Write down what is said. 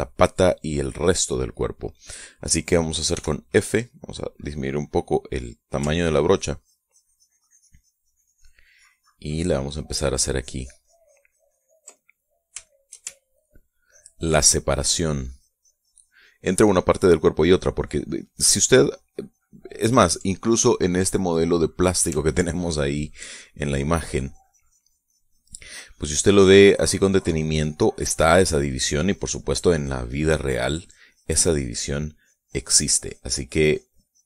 la pata y el resto del cuerpo. Así que vamos a hacer con F, vamos a disminuir un poco el tamaño de la brocha. Y le vamos a empezar a hacer aquí la separación entre una parte del cuerpo y otra, porque si usted, es más, incluso en este modelo de plástico que tenemos ahí en la imagen, pues si usted lo ve así con detenimiento, está esa división, y por supuesto en la vida real esa división existe. Así que